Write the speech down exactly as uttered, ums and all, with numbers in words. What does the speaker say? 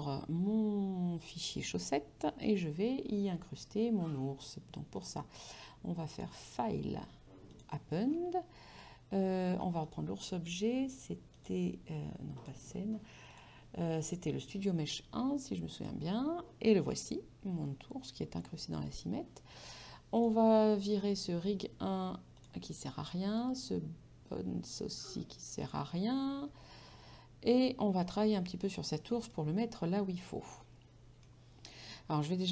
mon fichier chaussettes et je vais y incruster mon ours. Donc pour ça, on va faire File, Append. Euh, on va reprendre l'ours objet. C'était euh, non pas scène. Euh, C'était le Studio Mesh un, si je me souviens bien. Et le voici, mon ours qui est incrusté dans la cimette. On va virer ce rig un qui sert à rien, ce bones aussi qui sert à rien. Et on va travailler un petit peu sur cet ours pour le mettre là où il faut. Alors je vais déjà